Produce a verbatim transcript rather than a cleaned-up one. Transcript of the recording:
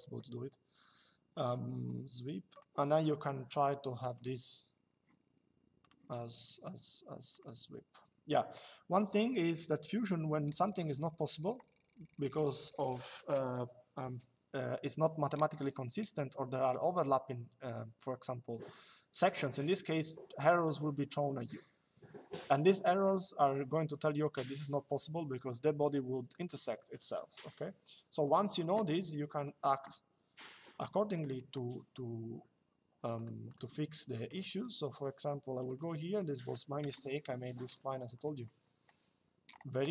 possible to do it. Um, sweep, and now you can try to have this as as as as sweep. Yeah, one thing is that Fusion, when something is not possible because of uh, um, uh, it's not mathematically consistent, or there are overlapping, uh, for example, sections. In this case, errors will be thrown at you, and these errors are going to tell you, okay, this is not possible because the body would intersect itself. Okay, so once you know this, you can act accordingly to to um, to fix the issues. So, for example, I will go here. This was my mistake. I made this fine, as I told you. Very